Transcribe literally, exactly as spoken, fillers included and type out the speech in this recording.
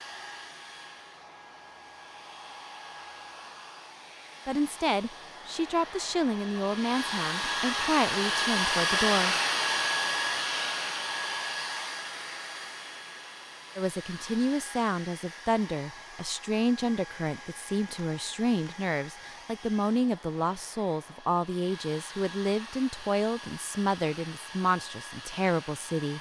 But instead, she dropped the shilling in the old man's hand and quietly turned toward the door. There was a continuous sound as of thunder, a strange undercurrent that seemed to her strained nerves like the moaning of the lost souls of all the ages who had lived and toiled and smothered in this monstrous and terrible city.